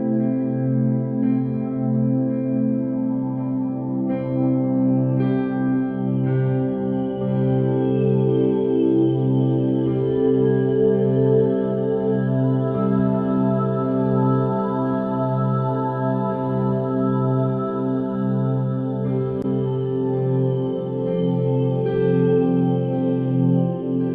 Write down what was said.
(no speech)